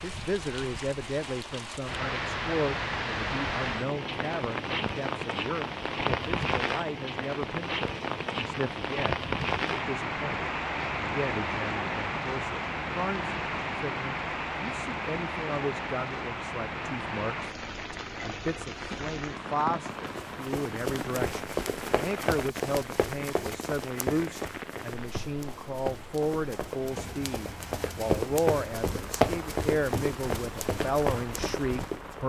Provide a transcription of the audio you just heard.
This visitor is evidently from some unexplored and indeed unknown cavern in the depths of the earth that physical light has never penetrated. He sniffed again, disappointed. Again examining him closely. Carnes, said he, do you see anything on this gun that looks like teeth marks? And bits of flaming phosphorus flew in every direction. The anchor which held the paint was suddenly loosed, and the machine crawled forward at full speed, while a roar as of escaping air mingled with a bellowing shriek